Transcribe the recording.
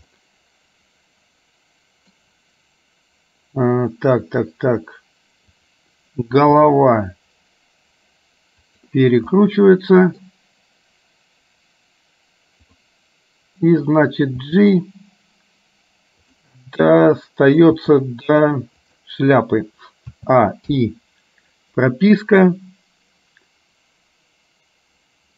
Так. Голова перекручивается. И значит G достается до шляпы. И прописка.